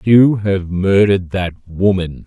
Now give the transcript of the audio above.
You have murdered that woman.